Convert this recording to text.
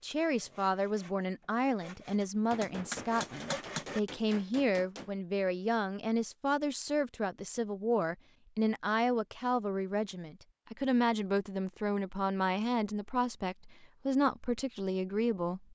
Cherry's father was born in Ireland and his mother in Scotland. They came here when very young, and his father served throughout the Civil War in an Iowa cavalry regiment. I could imagine both of them thrown upon my head, and the prospect was not particularly agreeable.